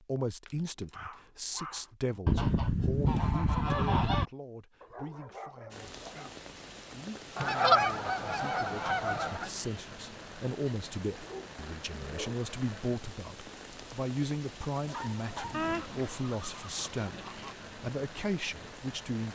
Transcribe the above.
Almost instantly, 6 devils, horned, hoofed, tailed, and clawed, breathing fire and smoke, leaped down on Goliath as he could watch advance with sentience, and almost to death. Regeneration was to be brought about by using the prime matter or philosopher's stone, and the acacia which to